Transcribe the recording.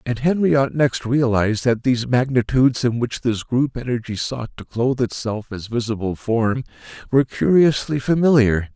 And Henriot next realized that these magnitudes in which this group energy sought to clothe itself as visible form were curiously familiar.